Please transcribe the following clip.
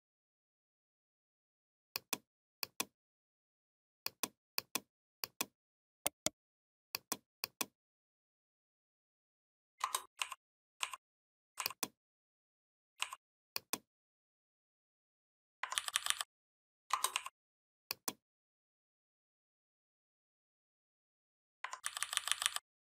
(no speech)